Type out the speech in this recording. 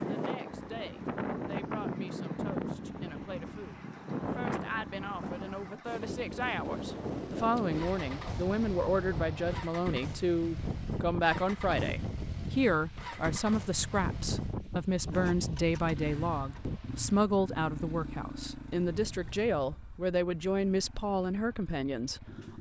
The next day, they brought me some toast and a plate of food. The first I'd been offered in over 36 hours. The following morning, the women were ordered by Judge Maloney to come back on Friday. Here are some of the scraps of Miss Burns' day-by-day log, smuggled out of the workhouse. In the district jail, where they would join Miss Paul and her companions,